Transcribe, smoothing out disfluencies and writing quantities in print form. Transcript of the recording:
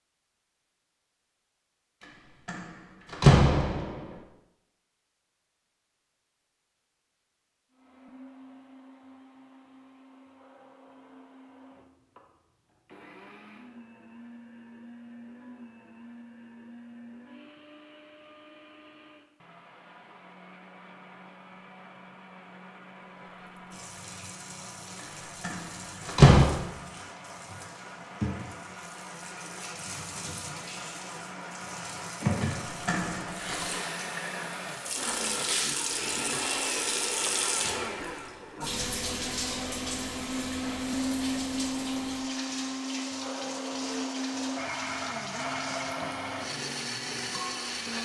(no speech)